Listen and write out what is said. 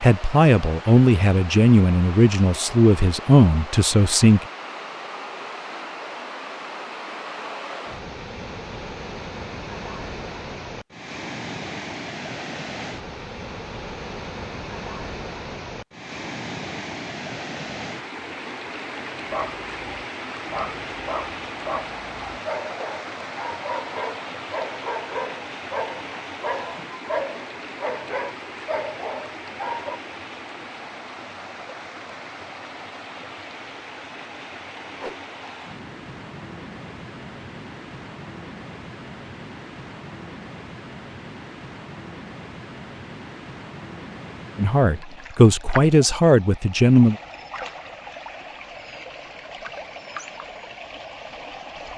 had Pliable only had a genuine and original slew of his own to so sink. Heart goes quite as hard with the gentleman.